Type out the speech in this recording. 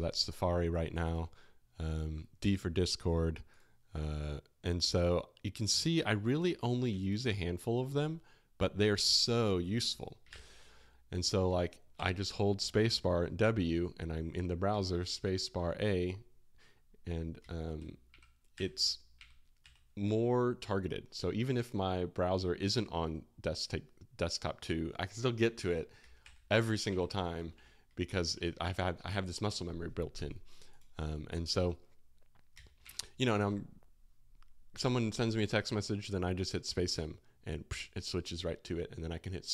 That's Safari right now. D for Discord. And so you can see I really only use a handful of them, but they're so useful. And so like I just hold spacebar W and I'm in the browser, spacebar A, and it's more targeted. So even if my browser isn't on desktop 2, I can still get to it every single time because I have this muscle memory built in. And so, you know, and someone sends me a text message, then I just hit space M and it switches right to it, and then I can hit